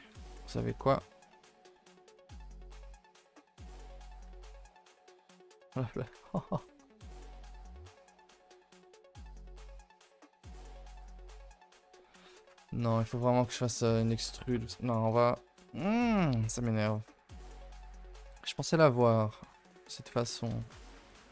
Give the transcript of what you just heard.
Vous savez quoi? Non, il faut vraiment que je fasse une extrude. Non, on va... ça m'énerve. Je pensais l'avoir. De cette façon.